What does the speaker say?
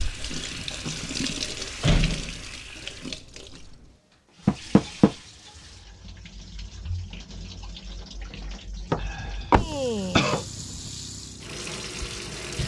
(no speech)